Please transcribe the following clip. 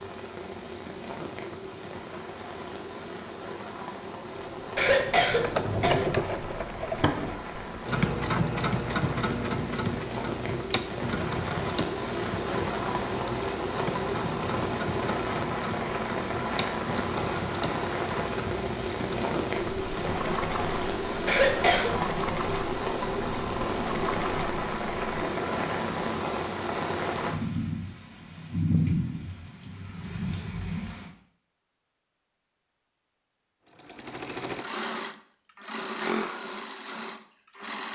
(no speech)